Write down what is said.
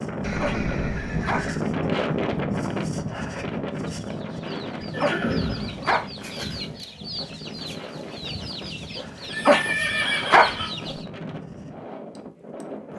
(no speech)